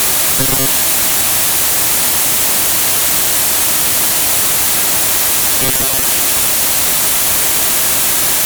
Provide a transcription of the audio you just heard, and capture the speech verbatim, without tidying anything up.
(no speech)